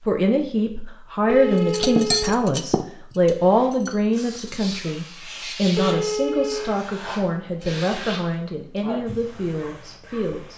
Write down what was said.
For in a heap higher than the king's palace lay all the grain of the country, and not a single stalk of corn had been left behind in any of the fields.